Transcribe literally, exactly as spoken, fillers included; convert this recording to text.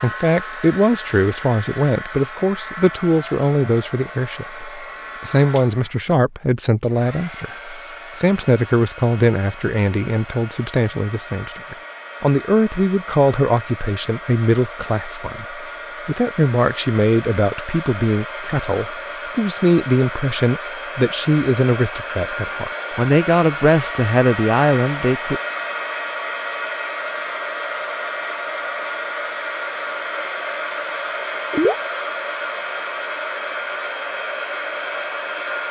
In fact, it was true as far as it went, but of course the tools were only those for the airship, the same ones Mister Sharp had sent the lad after. Sam Snedeker was called in after Andy and told substantially the same story. On the Earth, we would call her occupation a middle-class one. With that remark she made about people being cattle, gives me the impression that she is an aristocrat at heart. When they got abreast ahead of the island, they could...